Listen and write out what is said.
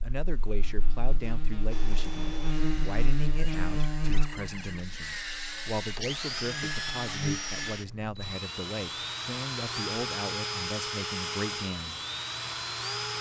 Another glacier plowed down through Lake Michigan, widening it out to its present dimensions, while the glacial drift was deposited at what is now the head of the lake, filling up the old outlet and thus making a great dam.